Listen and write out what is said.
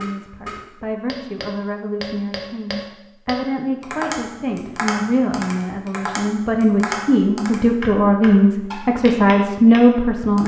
on his part by virtue of a revolutionary change, evidently quite distinct from the real aim of evolution, but in which he, the Duc d'Orleans, exercised no personal